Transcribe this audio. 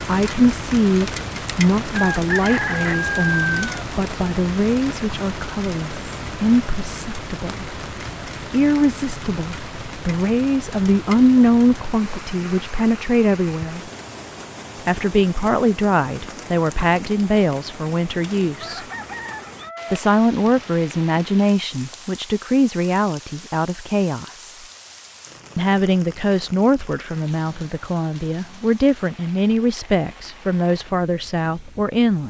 I can see not by the light rays only, but by the rays which are colorless, imperceptible, irresistible, the rays of the unknown quantity which penetrate everywhere. After being partly dried, they were packed in bales for winter use. The silent worker is imagination, which decrees reality out of chaos. Inhabiting the coast northward from the mouth of the Columbia were different in many respects from those farther south or inland.